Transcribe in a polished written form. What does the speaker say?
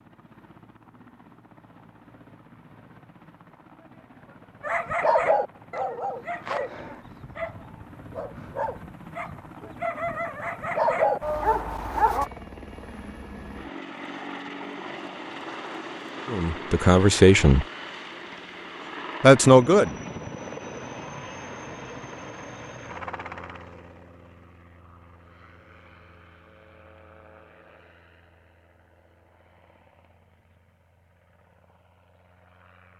The conversation. That's no good.